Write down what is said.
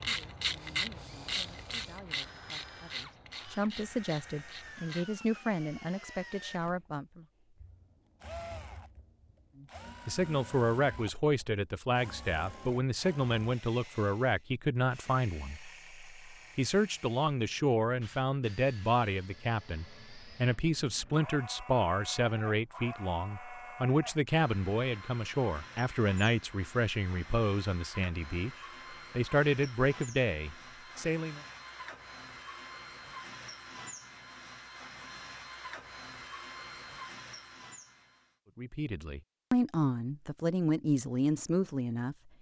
Chump is suggested and gave his new friend an unexpected shower of bump from. The signal for a wreck was hoisted at the flagstaff, but when the signalman went to look for a wreck, he could not find one. He searched along the shore and found the dead body of the captain and a piece of splintered spar 7 or 8 feet long on which the cabin boy had come ashore. After a night's refreshing repose on the sandy beach, they started at break of day, sailing. Repeatedly. On, the flitting went easily and smoothly enough,